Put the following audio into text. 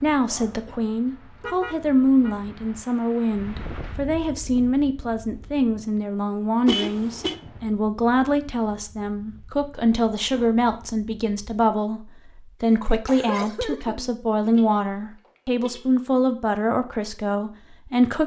"Now," said the queen, "call hither Moonlight and Summer Wind, for they have seen many pleasant things in their long wanderings, and will gladly tell us them. Cook until the sugar melts and begins to bubble. Then quickly add 2 cups of boiling water, a tablespoonful of butter or Crisco, and cook